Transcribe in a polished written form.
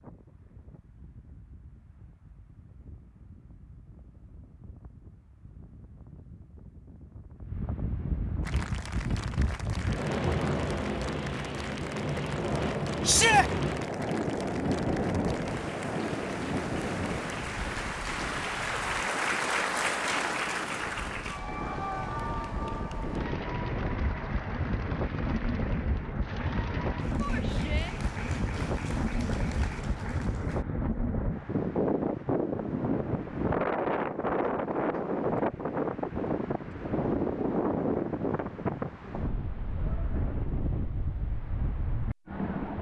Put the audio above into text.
Shit!